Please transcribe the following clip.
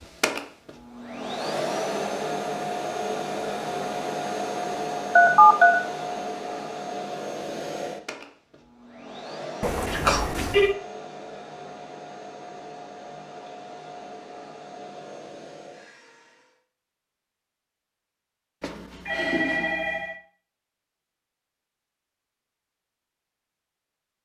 (no speech)